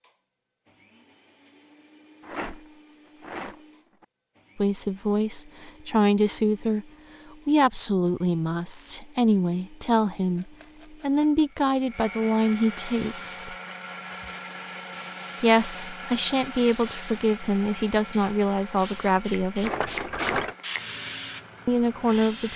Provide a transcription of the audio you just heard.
Persuasive voice, trying to soothe her. We absolutely must. Anyway, tell him, and then be guided by the line he takes. Yes, I shan't be able to forgive him if he does not realize all the gravity of it. In a corner of the